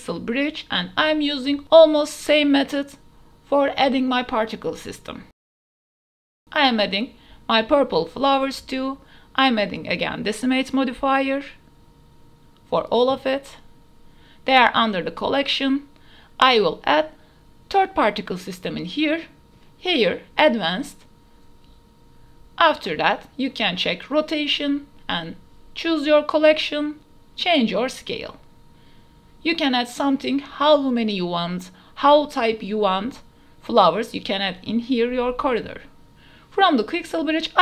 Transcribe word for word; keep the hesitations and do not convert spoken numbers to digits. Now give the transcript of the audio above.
bridge, and I'm using almost same method for adding my particle system. I am adding my purple flowers too. I'm adding again decimate modifier for all of it. They are under the collection. I will add third particle system in here. Here, advanced. After that, you can check rotation and choose your collection, change your scale. You can add something, how many you want, how type you want. Flowers, you can add in here your corridor. From the Quixel bridge,